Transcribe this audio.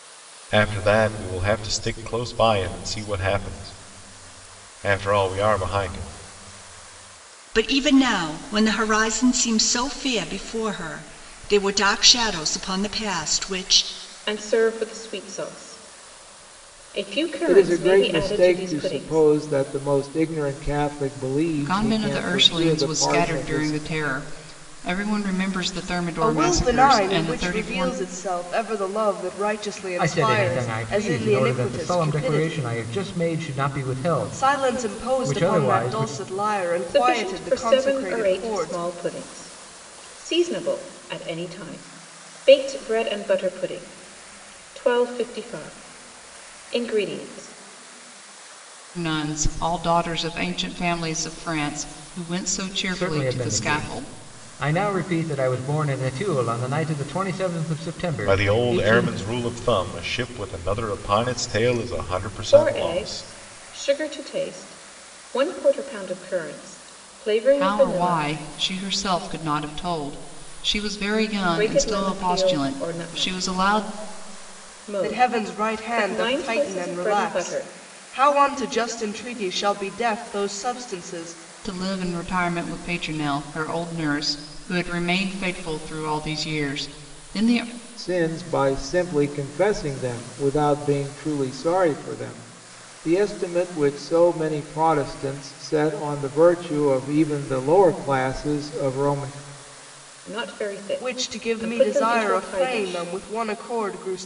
After that, we will have to stick close by him and see what happens. After all, we are behind him. But even now, when the horizon seemed so fair before her, there were dark shadows upon the past which... And serve with a sweet sauce. A few currants may be added to these puddings. It is a great mistake to suppose that the most ignorant Catholic believes... The convent of the Ursulines was scattered during the Terror. Everyone remembers the Thermidor massacres and the 34... reveals itself ever the love that righteously inspires, as in the iniquitous the solemn declaration I have just made should not be withheld. Silence imposed upon that dulcet lyre and quieted the consecrated chords. Small puddings. Seasonable at any time. Baked bread and butter pudding. $12.55. Ingredients. Nuns, all daughters of ancient families of France, who went so cheerfully to the scaffold. I now repeat that I was born in Etuel on the night of the 27th of September. By the old airman's rule of thumb, a ship with another upon its tail is 100% 4 eggs, sugar to taste, 1/4 pound of currants, flavoring of vanilla. How or why, she herself could not have told. She was very young and still a postulant. She was allowed... That heaven's right hand doth tighten and relax. How unto just entreaty shall be deaf those substances... To live in retirement with Petronelle, her old nurse, who had remained faithful through all these years. In the sins by simply confessing them without being truly sorry for them. The estimate which so many Protestants set on the virtue of even the lower classes of Roman, not very thick, which to give me desire of praying them with one accord grew